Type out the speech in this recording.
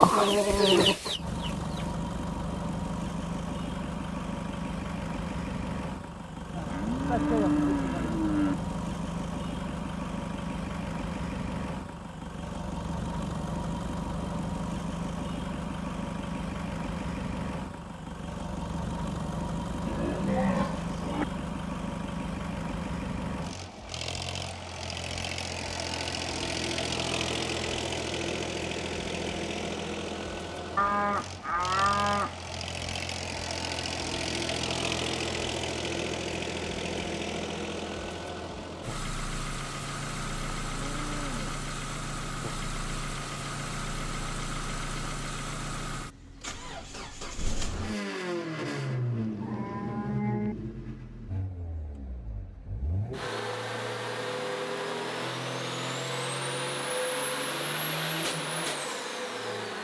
(no speech)